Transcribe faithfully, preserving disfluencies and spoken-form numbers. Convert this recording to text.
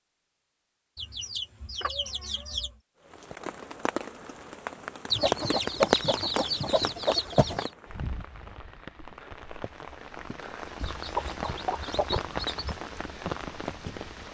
(no speech)